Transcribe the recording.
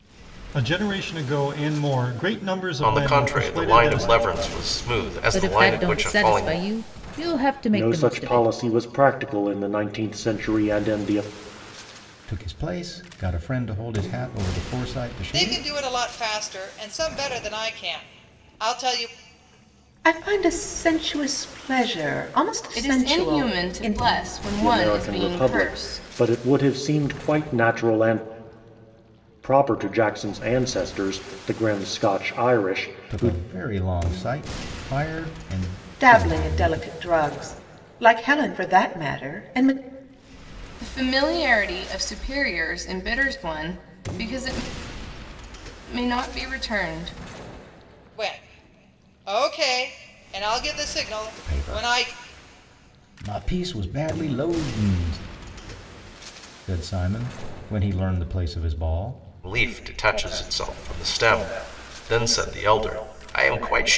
A generation ago and more, great numbers of on the contrary, the line of Leverance was smooth as the line at which a falling... You'll have to make no such policy was practical in the 19th century and in the... Took his place, got a friend to hold his hat over the foresight to shoot. They can do it a lot faster, and some better than I can. I'll tell you... I find a sensuous pleasure, almost sensual... It is inhuman to bless when one is being cursed. But it would have seemed quite natural and proper to Jackson's ancestors, the grim Scotch-Irish, took a very long sight, fired, and... dabbling in delicate drugs, like Helen for that matter, and... The familiarity of superiors embitters one, because it may not be returned. When? Okay, and I'll give the signal when I... My piece was badly loadened, said Simon, when he learned the place of his ball. Leaf detaches itself from the stem. Then said the elder, I am quite sure